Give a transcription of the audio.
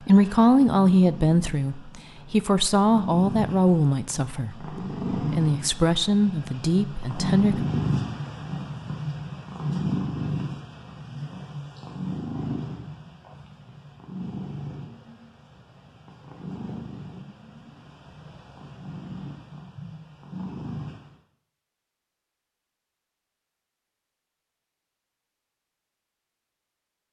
In recalling all he had been through, he foresaw all that Raoul might suffer, and the expression of the deep and tender